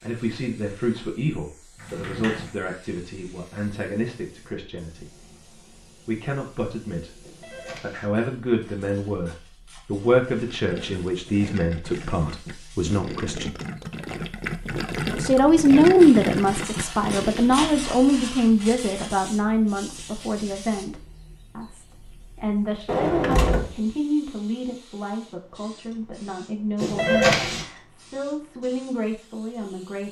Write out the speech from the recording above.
And if we see that their fruits were evil, that the results of their activity were antagonistic to Christianity, we cannot but admit that however good the men were, the work of the church in which these men took part was not Christian. She had always known that it must expire, but the knowledge only became vivid about 9 months before the event passed, and the Schuyler House continued to lead its life of cultured but not ignoble, still swimming gracefully on the great